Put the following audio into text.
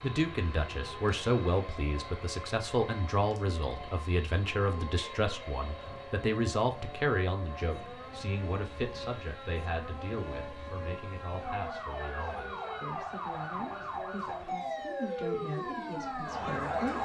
The Duke and Duchess were so well pleased with the successful and droll result of the adventure of the Distressed One that they resolved to carry on the joke, seeing what a fit subject they had to deal with for making it all pass for reality. There's the brother. Is it possible you don't know that he is Prince Peregrine?